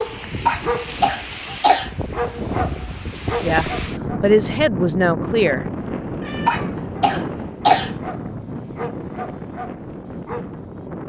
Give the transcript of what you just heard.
Yeah, but his head was now clear.